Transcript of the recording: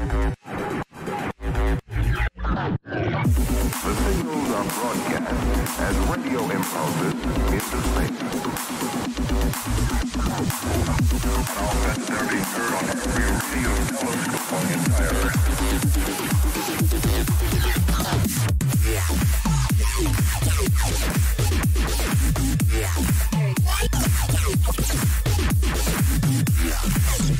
(no speech)